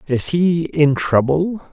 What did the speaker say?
Is he in trouble?